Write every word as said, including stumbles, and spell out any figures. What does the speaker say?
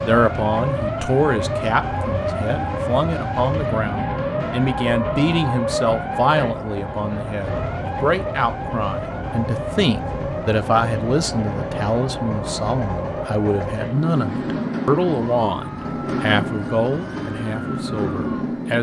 Thereupon he tore his cap from his head, flung it upon the ground, and began beating himself violently upon the head, with great outcry. And to think that if I had listened to the talisman of Solomon, I would have had none of it. Girdle a wand, half of gold and half of silver,